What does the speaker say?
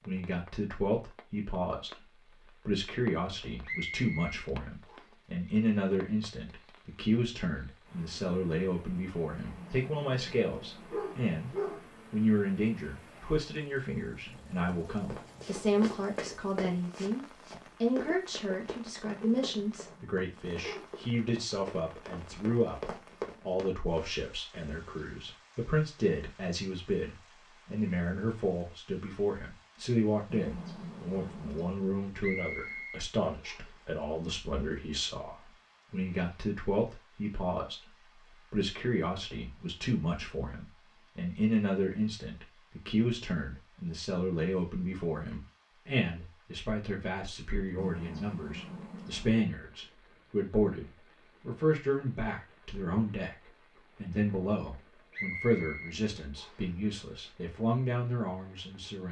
When he got to the 12th, he paused, but his curiosity was too much for him, and in another instant, the key was turned, and the cellar lay open before him. Take one of my scales, and, when you are in danger, twist it in your fingers, and I will come. The Sam Clarks called that evening and encouraged her to describe the missions. The great fish heaved itself up and threw up all the 12 ships and their crews. The prince did as he was bid, and the mariner full stood before him. So he walked in and went from one room to another, astonished at all the splendor he saw. When he got to the 12th, he paused, but his curiosity was too much for him, and in another instant, the key was turned, and the cellar lay open before him. And, despite their vast superiority in numbers, the Spaniards, who had boarded, were first driven back to their own deck, and then below, when further resistance being useless, they flung down their arms and surrendered.